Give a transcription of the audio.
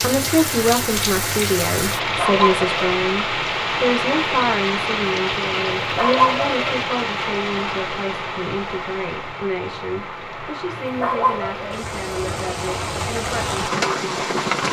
Miss Missy, welcome to my studio, said Mrs. Brown. There is no fire in the sitting room today, and it is only too cold to turn you into a post of an empty nation. But she seemed to take a nap and sat on the subject, and abruptly